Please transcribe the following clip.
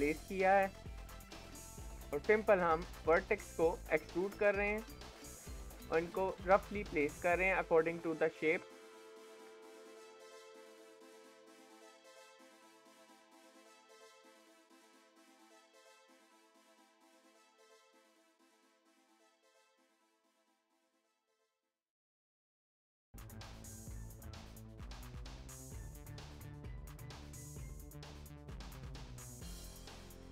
Place किया है और सिंपल हम वर्टेक्स को एक्सट्रूड कर रहे हैं और इनको रफली प्लेस कर रहे हैं अकॉर्डिंग टू द शेप।